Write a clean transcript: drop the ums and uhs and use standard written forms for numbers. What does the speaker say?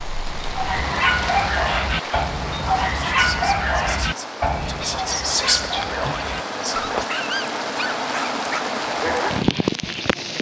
(no speech)